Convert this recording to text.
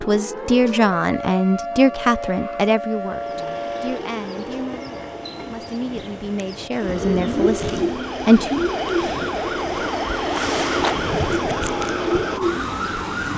was Dear John and Dear Catherine at every word. Dear Anne and Dear Maria must immediately be made sharers in their felicity, and two